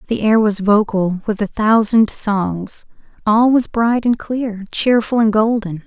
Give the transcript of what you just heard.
The air was vocal with 1,000 songs. All was bright and clear, cheerful and golden.